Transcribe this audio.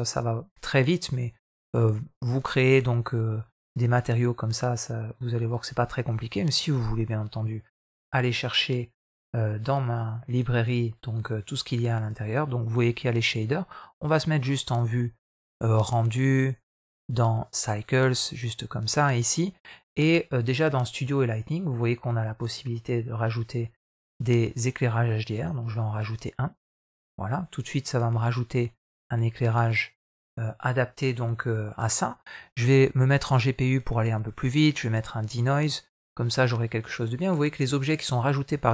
ça va très vite, mais vous créez donc des matériaux comme ça, vous allez voir que c'est pas très compliqué, mais si vous voulez bien entendu aller chercher dans ma librairie donc tout ce qu'il y a à l'intérieur, donc vous voyez qu'il y a les shaders, on va se mettre juste en vue rendu dans Cycles, juste comme ça ici, et déjà dans Studio et Lighting, vous voyez qu'on a la possibilité de rajouter des éclairages HDR, donc je vais en rajouter un, voilà, tout de suite ça va me rajouter un éclairage adapté donc à ça. Je vais me mettre en GPU pour aller un peu plus vite, je vais mettre un denoise, comme ça j'aurai quelque chose de bien. Vous voyez que les objets qui sont rajoutés par